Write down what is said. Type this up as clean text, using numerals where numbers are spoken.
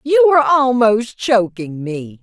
You were almost choking me.